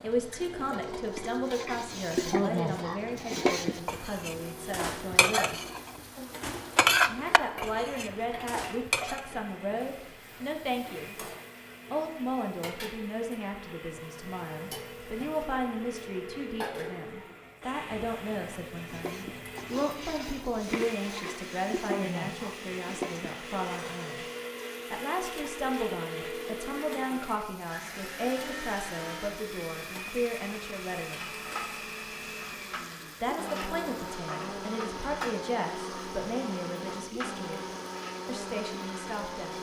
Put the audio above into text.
It was too comic to have stumbled across Europe and landed on the very headquarters of the puzzle we had set out to join with. And had that blighter in the red hat reached trucks on the road? No thank you. Old Mullendorf will be nosing after the business tomorrow, but he will find the mystery too deep for him. That I don't know, said Montgomery. You won't find people unduly anxious to gratify your natural curiosity about Fraulein Anna. At last we stumbled on it, a tumble-down coffee-house with A. Caprasso above the door in clear amateur lettering. That is the point of the tale, and it is partly a jest, but mainly a religious mystery. The station we stopped at.